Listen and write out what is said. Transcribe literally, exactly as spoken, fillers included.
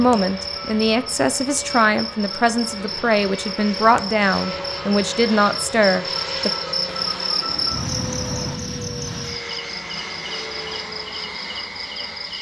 moment, in the excess of his triumph in the presence of the prey which had been brought down, and which did not stir, the